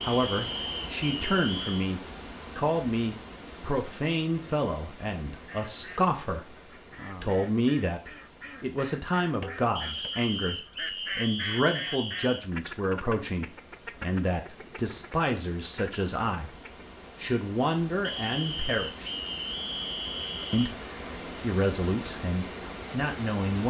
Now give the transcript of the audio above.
However, she turned from me, called me profane fellow and a scoffer, told me that it was a time of God's anger, and dreadful judgments were approaching, and that despisers such as I should wander and perish. And irresolute, and not knowing what